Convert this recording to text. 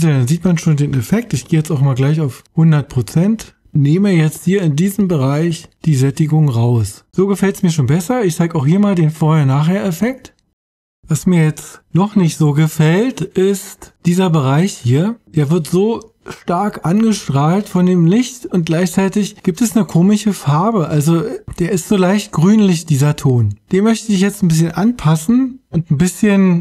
Dann sieht man schon den Effekt. Ich gehe jetzt auch mal gleich auf 100%. Nehme jetzt hier in diesem Bereich die Sättigung raus. So gefällt es mir schon besser. Ich zeige auch hier mal den Vorher-Nachher-Effekt. Was mir jetzt noch nicht so gefällt, ist dieser Bereich hier. Der wird so stark angestrahlt von dem Licht und gleichzeitig gibt es eine komische Farbe. Also der ist so leicht grünlich, dieser Ton. Den möchte ich jetzt ein bisschen anpassen und ein bisschen